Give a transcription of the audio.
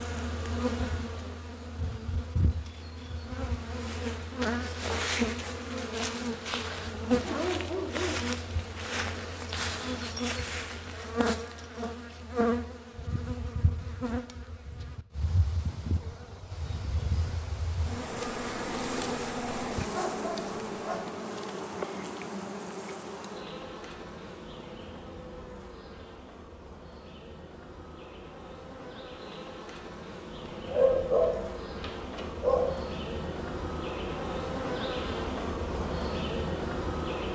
(no speech)